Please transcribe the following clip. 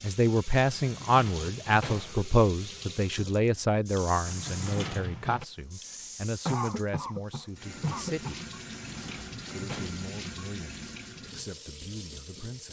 As they were passing onward, Athos proposed that they should lay aside their arms and military costume and assume a dress more suited to the city. It would be more brilliant, except the beauty of the princess.